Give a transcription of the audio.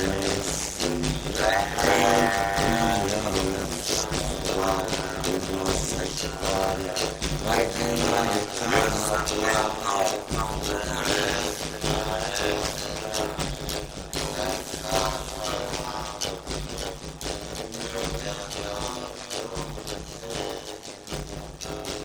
(no speech)